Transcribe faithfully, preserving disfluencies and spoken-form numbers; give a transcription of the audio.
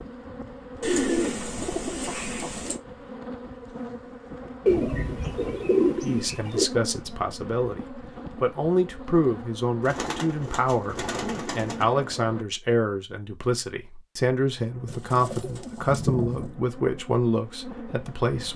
Peace and discuss its possibility, but only to prove his own rectitude and power, and Alexander's errors and duplicity. Sanders hid with the confident, accustomed look with which one looks at the place